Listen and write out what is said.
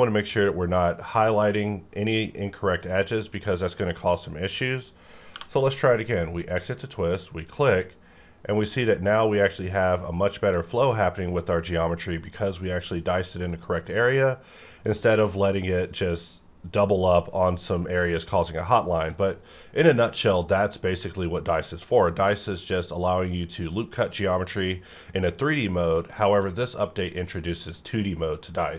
want to make sure that we're not highlighting any incorrect edges because that's going to cause some issues. So let's try it again. We exit to twist, we click, and we see that now we actually have a much better flow happening with our geometry because we actually diced it in the correct area instead of letting it just double up on some areas causing a hotline. But in a nutshell, that's basically what dice is for. Dice is just allowing you to loop cut geometry in a 3D mode. However, this update introduces 2D mode to dice.